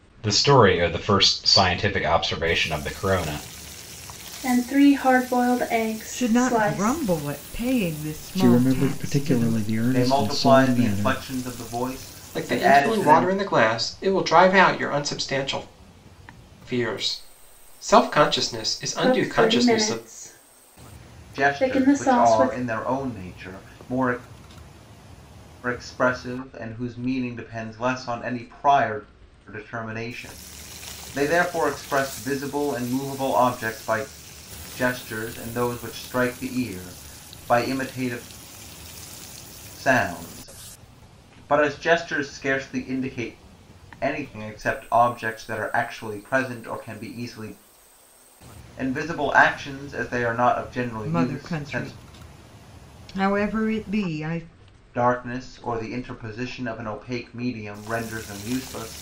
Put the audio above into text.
The story of the first scientific observation of the corona. And 3 hard-boiled eggs. Should not grumble at paying this small. She remembered particularly the earnest. They multiplied the inflections of the voice. Like the insulin water in the glass, it will drive out your unsubstantial fears. Self-consciousness is undue consciousness of gestures which are, in their own nature, more expressive and whose meaning depends less on any prior determination. They therefore express visible and movable objects by gestures and those which strike the ear by imitative sounds. But as gestures scarcely indicate anything except objects that are actually present or can be easily, and visible actions as they are not of general use, country. However it be, darkness or the interposition of an opaque medium renders them useless.